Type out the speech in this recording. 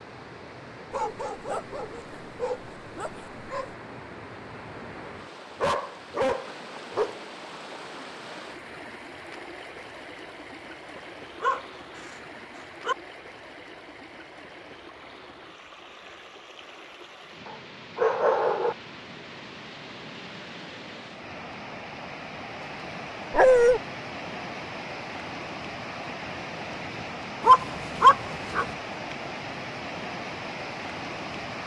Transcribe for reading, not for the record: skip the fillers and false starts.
(no speech)